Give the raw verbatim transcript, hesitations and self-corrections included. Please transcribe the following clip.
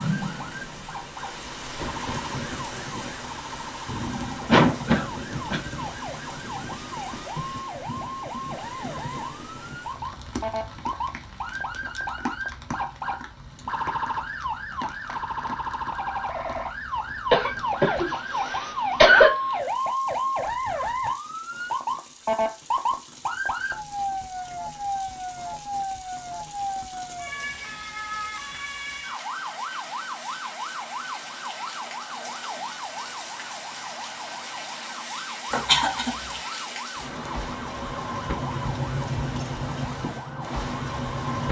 (no speech)